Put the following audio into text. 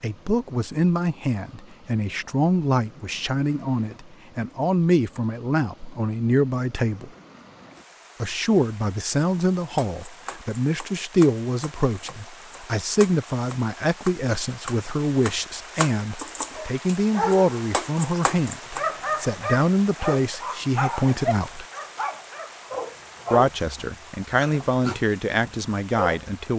A book was in my hand, and a strong light was shining on it and on me from a lamp on a nearby table. Assured by the sounds in the hall that Mr. Steele was approaching, I signified my acquiescence with her wishes and, taking the embroidery from her hand, sat down in the place she had pointed out. Rochester, and kindly volunteered to act as my guide until